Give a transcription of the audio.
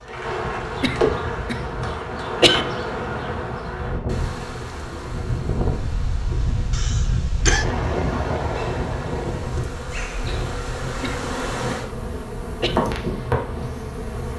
(no speech)